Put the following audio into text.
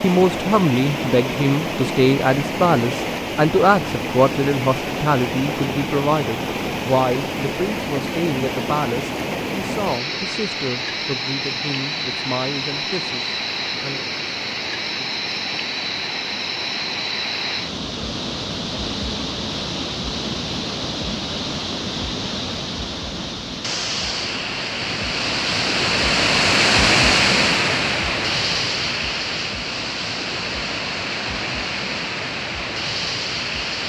He most humbly begged him to stay at his palace and to accept what little hospitality could be provided. While the prince was staying at the palace, he saw his sister, who greeted him with smiles and kisses.